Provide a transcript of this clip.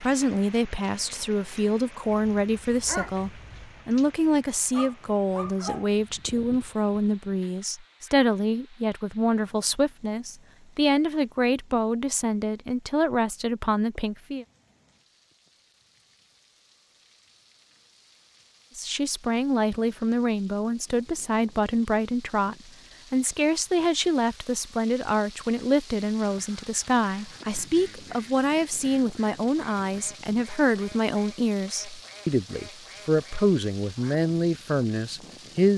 Presently they passed through a field of corn ready for the sickle, and looking like a sea of gold as it waved to and fro in the breeze. Steadily, yet with wonderful swiftness, the end of the great bow descended until it rested upon the pink field. She sprang lightly from the rainbow and stood beside Button-Bright and Trot, and scarcely had she left the splendid arch when it lifted and rose into the sky. I speak of what I have seen with my own eyes and have heard with my own ears. Repeatedly, for opposing with manly firmness his